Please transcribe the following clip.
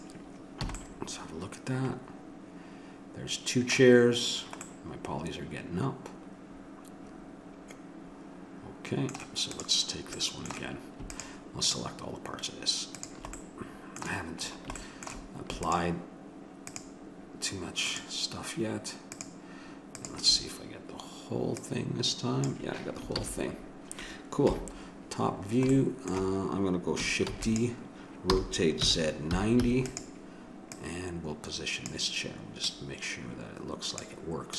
Let's have a look at that. There's 2 chairs. My polys are getting up. Okay, so let's take this one again. I'll select all the parts of this. I haven't applied too much stuff yet. Let's see if I get the whole thing this time. Yeah, I got the whole thing. Cool. Top view. I'm going to go Shift D, rotate Z 90, and we'll position this chair. Just make sure that it looks like it works.